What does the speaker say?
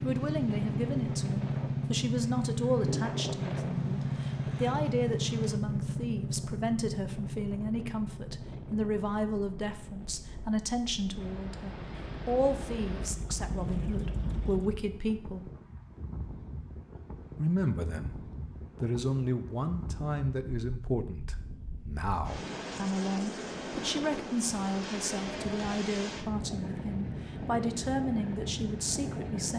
would willingly have given it to him, for she was not at all attached to Northumberland, but the idea that she was among thieves prevented her from feeling any comfort in the revival of deference and attention toward her. All thieves, except Robin Hood, were wicked people. Remember then, there is only one time that is important. Now. Ran along, but she reconciled herself to the idea of parting with him by determining that she would secretly send